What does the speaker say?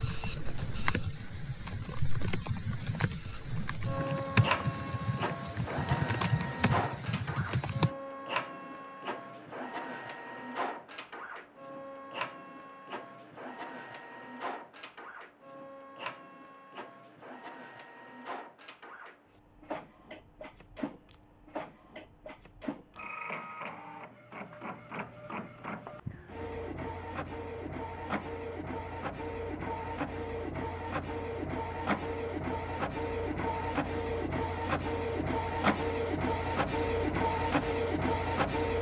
(no speech)